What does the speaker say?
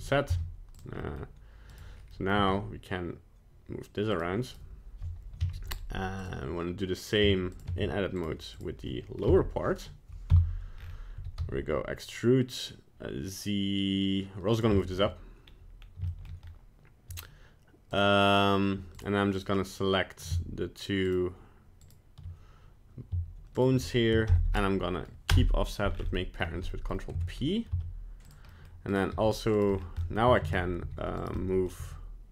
set. So now we can move this around. And we want to do the same in edit mode with the lower part. Here we go, extrude Z. We're also going to move this up. And I'm just going to select the 2 bones here, and I'm going to keep offset but make parents with Control P. And then also now I can move